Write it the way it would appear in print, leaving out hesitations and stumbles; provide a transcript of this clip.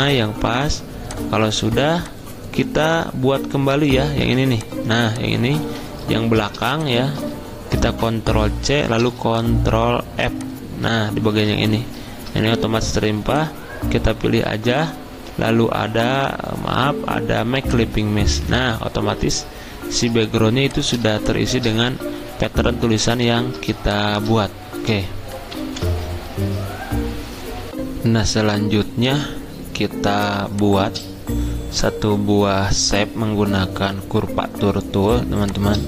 yang pas. Kalau sudah, kita buat kembali ya yang ini nih. Nah, yang ini yang belakang ya. Kita Ctrl C lalu Ctrl F. Nah, di bagian yang ini. Ini otomatis terimpah. Kita pilih aja. Lalu ada ada make clipping mesh. Nah, otomatis si backgroundnya itu sudah terisi dengan pattern tulisan yang kita buat. Oke. Nah, selanjutnya kita buat satu buah shape menggunakan kurvatur tool, teman-teman.